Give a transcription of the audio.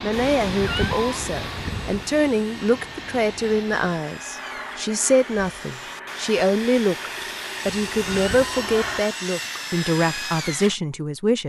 Nanea heard them also, and turning, looked the traitor in the eyes. She said nothing. She only looked, but he could never forget that look. In direct opposition to his wishes,